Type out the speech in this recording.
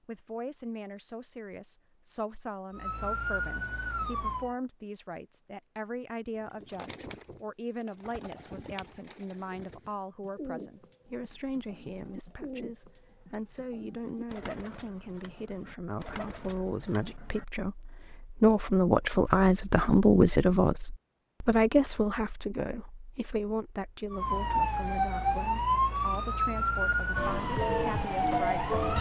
With voice and manner so serious, so solemn, and so fervent, he performed these rites that every idea of jest or even of lightness was absent from the mind of all who were present. You're a stranger here, Miss Patches, and so you don't know that nothing can be hidden from our powerful ruler's magic picture, nor from the watchful eyes of the humble Wizard of Oz. But I guess we'll have to go, if we want that gill of water from the dark well. All the transport of the fondest and happiest bride